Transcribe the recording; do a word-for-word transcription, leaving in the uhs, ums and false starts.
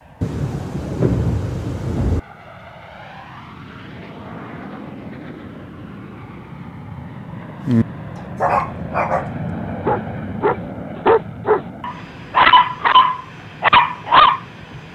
(no speech)